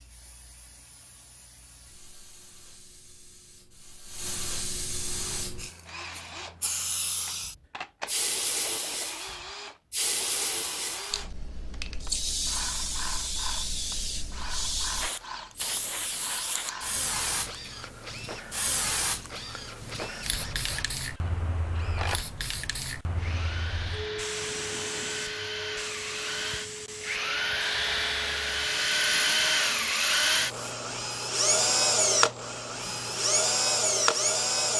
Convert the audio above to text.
(no speech)